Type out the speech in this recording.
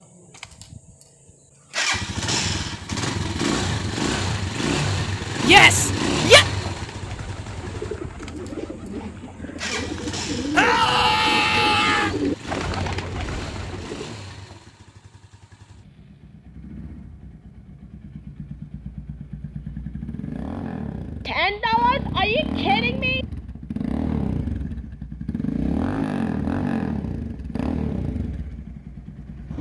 Yes! Yeah! Ah! $10? Are you kidding me?